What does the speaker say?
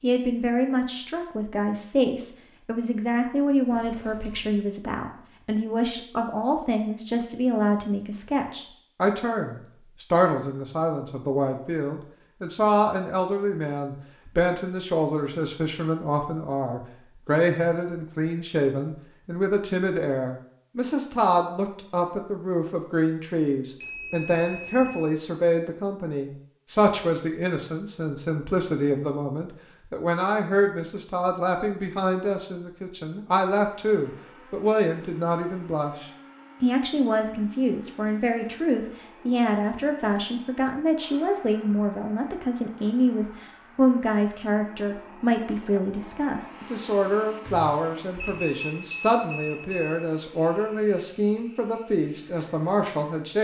He had been very much struck with Guy's face. It was exactly what he wanted for a picture he was about, and he wished of all things just to be allowed to make a sketch. I turned, startled in the silence of the wide field, and saw an elderly man, bent in the shoulders as fishermen often are, gray headed and clean shaven, and with a timid air. Mrs. Todd looked up at the roof of green trees, and then carefully surveyed the company. Such was the innocence and simplicity of the moment that when I heard Mrs. Todd laughing behind us in the kitchen, I laughed too, but William did not even blush. He actually was confused, for in very truth he had, after a fashion, forgotten that she was Lady Morville, not the cousin Amy with whom Guy's character might be freely discussed. Disorder of flowers and provisions suddenly appeared as orderly a scheme for the feast as the marshal had shaped.